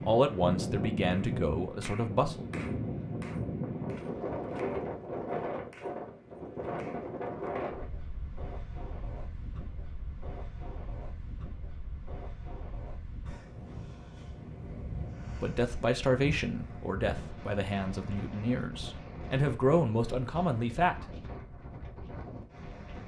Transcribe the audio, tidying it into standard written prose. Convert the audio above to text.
All at once there began to go a sort of bustle. But death by starvation, or death by the hands of the mutineers, and have grown most uncommonly fat.